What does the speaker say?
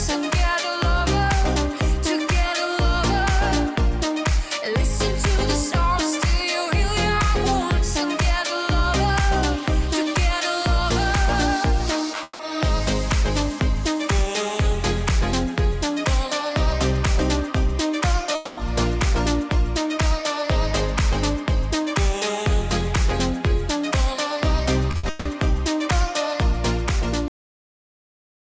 (no speech)